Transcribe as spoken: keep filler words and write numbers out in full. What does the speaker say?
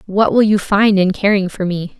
What will you find in caring for me?